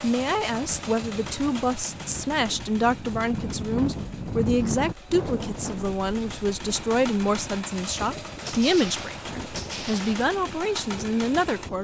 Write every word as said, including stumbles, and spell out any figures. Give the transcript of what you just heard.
May I ask whether the two busts smashed in Doctor Barnkett's rooms were the exact duplicates of the one which was destroyed in Morse Hudson's shop? The image breaker has begun operations in another quarter